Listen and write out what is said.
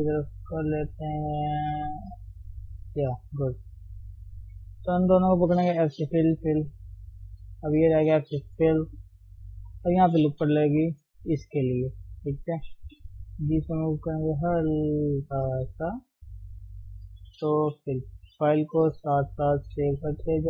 कर लेते हैं या गुड। तो हम दोनों को पकड़ेंगे एफ से फिल। अब ये रहेगा एफ से फिल और यहाँ पे लूप पड़ लेगी इसके लिए, ठीक है। जिसको मूव करेंगे हल्का सा, तो फिर फाइल को साथ साथ सेव करते